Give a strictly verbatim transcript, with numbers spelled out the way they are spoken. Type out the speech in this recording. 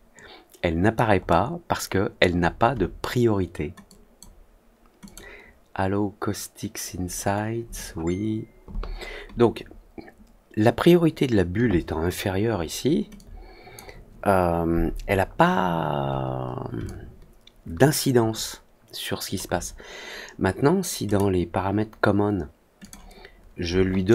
Elle n'apparaît pas parce qu'elle n'a pas de priorité. Allow Caustics Insights, oui. Donc, la priorité de la bulle étant inférieure ici, euh, elle n'a pas d'incidence sur ce qui se passe. Maintenant, si dans les paramètres common, je lui donne